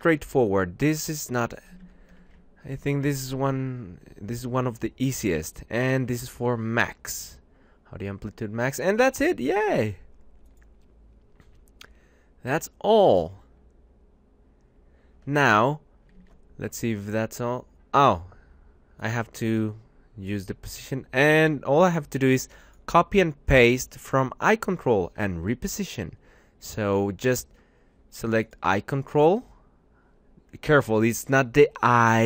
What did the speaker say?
straightforward. This is not, I think this is one of the easiest, and this is for max. Audio amplitude max, and that's it. Yay! That's all. Now, let's see if that's all. Oh, I have to use the position, and all I have to do is copy and paste from eye control and reposition. So just select eye control. Careful, it's not the eye.